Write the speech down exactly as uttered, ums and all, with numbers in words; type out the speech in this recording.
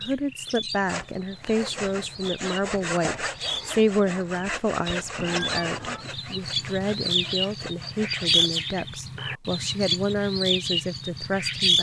The hood slipped back, and her face rose from it marble white, save where her wrathful eyes burned out, with dread and guilt and hatred in their depths, while she had one arm raised as if to thrust him back.